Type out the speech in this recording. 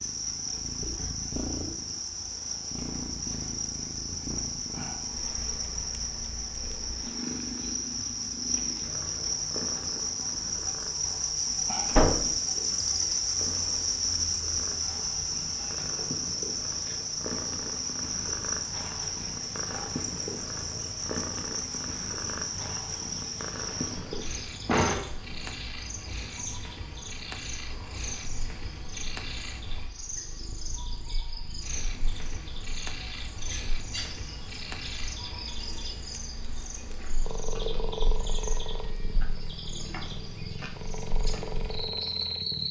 (no speech)